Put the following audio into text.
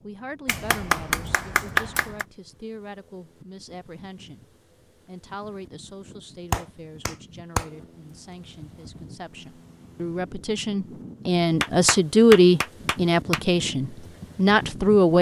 We hardly better matters if we just correct his theoretical misapprehension and tolerate the social state of affairs which generated and sanctioned his conception through repetition and assiduity in application, not through a way